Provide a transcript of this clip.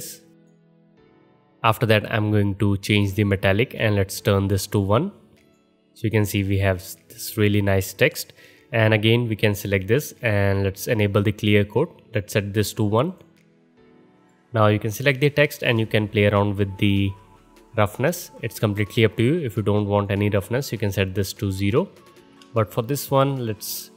After that, I'm going to change the metallic and let's turn this to 1. So you can see we have this really nice text. And again, we can select this and let's enable the clear code. Let's set this to 1. Now you can select the text and you can play around with the roughness. It's completely up to you. If you don't want any roughness, you can set this to 0. But for this one, let's